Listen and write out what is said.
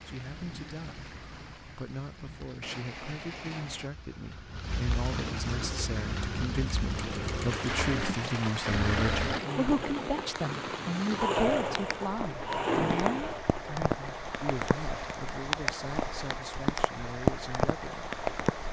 She happened to die, but not before she had perfectly instructed me in all that was necessary to convince me of the truth of the Muslim religion. Well, who can fetch them? Only the birds who fly. And you have had a little satisfaction there is in rubbing